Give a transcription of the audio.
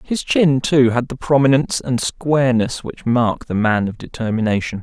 His chin, too, had the prominence and squareness which mark the man of determination.